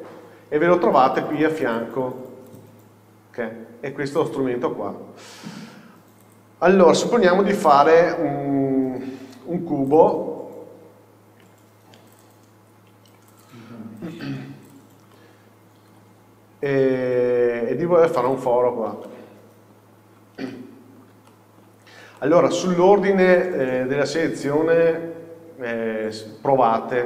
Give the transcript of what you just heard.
e ve lo trovate qui a fianco, ok? E questo è lo strumento qua. Allora, supponiamo di fare un cubo e di voler fare un foro qua. Allora, sull'ordine della selezione provate